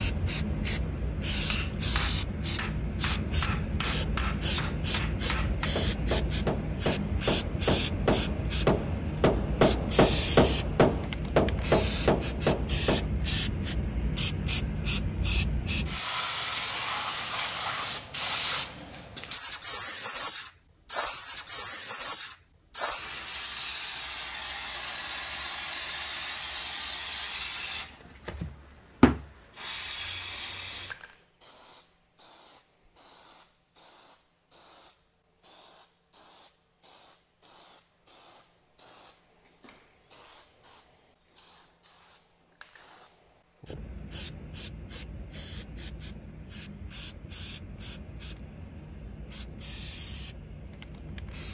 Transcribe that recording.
(no speech)